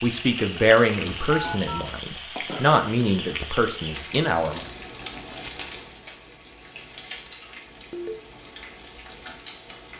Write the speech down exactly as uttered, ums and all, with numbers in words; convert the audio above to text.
We speak of bearing a person in mind, not meaning that the person is in our mind.